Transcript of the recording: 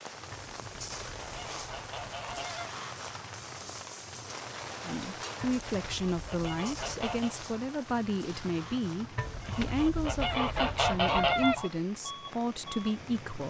Reflection of the light against whatever body it may be, the angles of reflection and incidence ought to be equal.